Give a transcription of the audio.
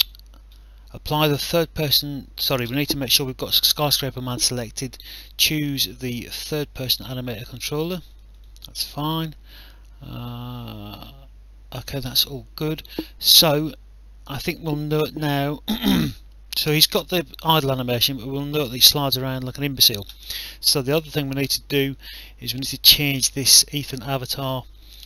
Apply the third person, we need to make sure we've got Skyscraper Man selected. Choose the third person animator controller. That's fine. Okay, that's all good. So I think we'll note now so he's got the idle animation, but we'll note that he slides around like an imbecile. So the other thing we need to do is we need to change this Ethan avatar